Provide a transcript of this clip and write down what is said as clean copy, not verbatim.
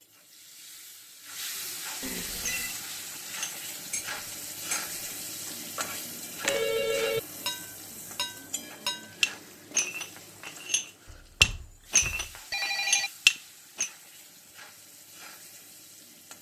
(no speech)